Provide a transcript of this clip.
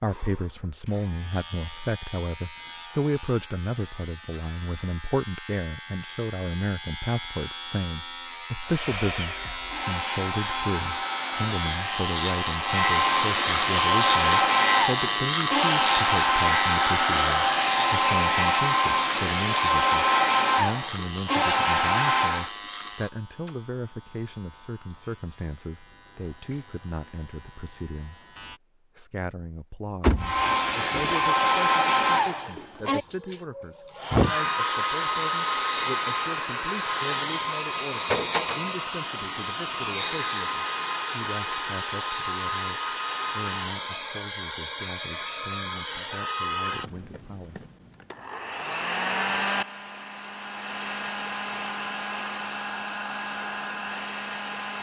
Our papers from Smolny had no effect, however, so we approached another part of the line with an important air and showed our American passports, saying, "Official business," and shouldered through. Engelmann, for the right and center's Socialist Revolutionaries, said that they refused to take part in the proceedings. The same consensus for the Mensheviki, and from the Mensheviki Internationalists that until the verification of certain circumstances, they too could not enter the proceeding. Scattering applause. The soldiers expressed its conviction that the city workers, allies of the Bolsheviks, would assure complete revolutionary order, indispensable to the victory of socialism. He walked back up to the Red Arch, where a knot of soldiers was gathered staring at the brightly lighted Winter Palace.